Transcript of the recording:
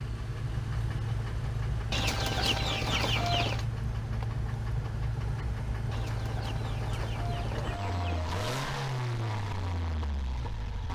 (no speech)